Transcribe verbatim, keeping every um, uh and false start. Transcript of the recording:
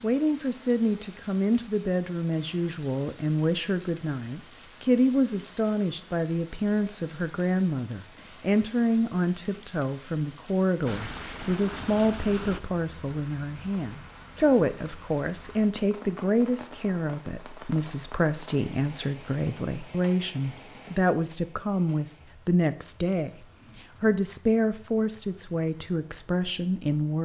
Waiting for Sydney to come into the bedroom as usual and wish her good night, Kitty was astonished by the appearance of her grandmother, entering on tiptoe from the corridor with a small paper parcel in her hand. "Throw it, of course, and take the greatest care of it," Missus Presty answered gravely. That was to come with the next day. Her despair forced its way to expression in words.